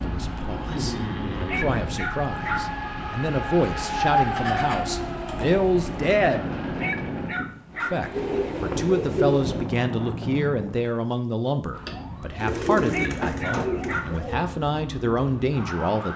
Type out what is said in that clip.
Pause. A cry of surprise, and then a voice shouting from the house, "Bill's dead!" Effect, for two of the fellows began to look here and there among the lumber, but half-heartedly, I thought, and with half an eye to their own danger all the